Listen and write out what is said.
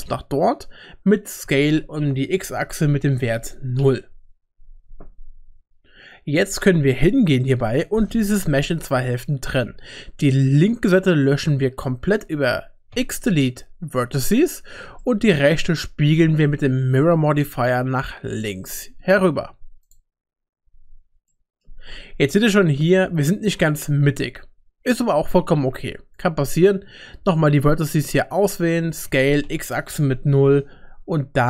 nach dort mit Scale und die X-Achse mit dem Wert 0. Jetzt können wir hingehen hierbei und dieses Mesh in 2 Hälften trennen. Die linke Seite löschen wir komplett über X-Delete Vertices und die rechte spiegeln wir mit dem Mirror Modifier nach links herüber. Jetzt seht ihr schon hier, wir sind nicht ganz mittig. Ist aber auch vollkommen okay. Kann passieren. Nochmal die Vertices hier auswählen, Scale, X-Achse mit 0 und dann